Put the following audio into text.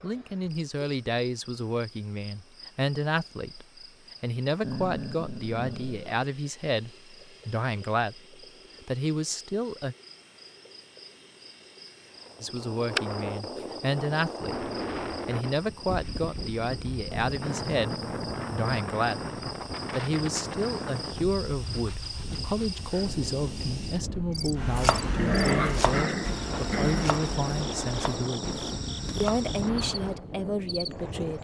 Lincoln in his early days was a working man and an athlete, and he never quite got the idea out of his head, and I am glad, that he was still a working man and an athlete, and he never quite got the idea out of his head, and I am glad, that he was still a hewer of wood. College courses of inestimable value to the world of over-refined sensibility. Beyond any she had ever yet betrayed.